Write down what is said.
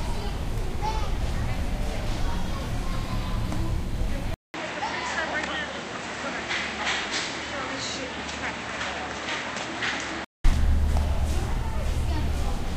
(no speech)